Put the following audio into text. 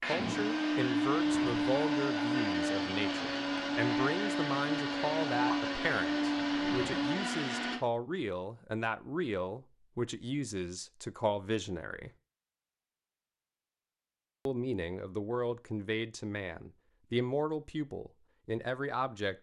Culture inverts the vulgar views of nature and brings the mind to call that apparent, which it uses to call real, and that real, which it uses to call visionary. The meaning of the world conveyed to man, the immortal pupil, in every object